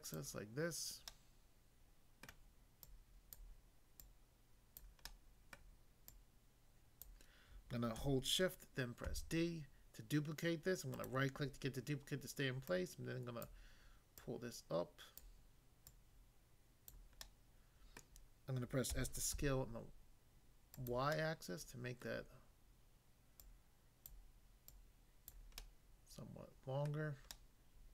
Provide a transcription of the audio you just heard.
access like this. I'm going to hold Shift, then press D to duplicate this. I'm going to right click to get the duplicate to stay in place, and then I'm going to pull this up. I'm going to press S to scale on the Y axis to make that somewhat longer.